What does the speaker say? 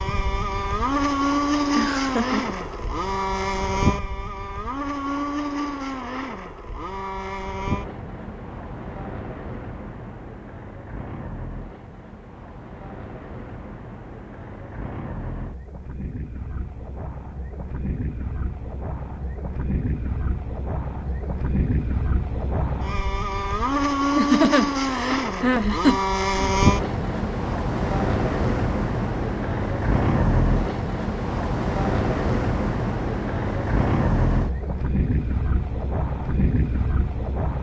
(no speech)